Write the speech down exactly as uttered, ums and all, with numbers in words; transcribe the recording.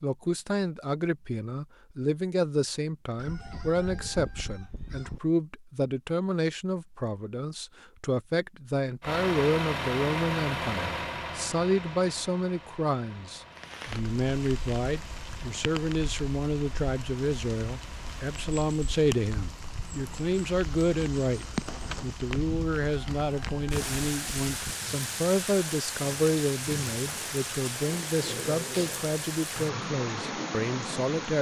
Locusta and Agrippina, living at the same time, were an exception, and proved the determination of Providence to affect the entire ruin of the Roman Empire, sullied by so many crimes. And the man replied, "Your servant is from one of the tribes of Israel." Absalom would say to him, "Your claims are good and right, but the ruler has not appointed anyone." Some further discovery will be made which will bring this dreadful tragedy to a close. Reign solitary.